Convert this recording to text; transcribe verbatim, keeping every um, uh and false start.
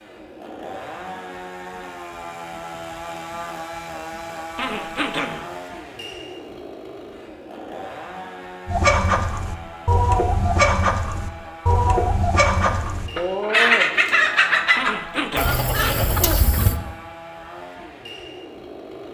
(no speech)